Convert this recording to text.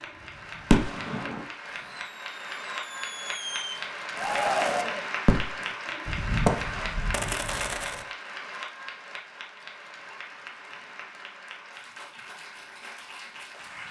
(no speech)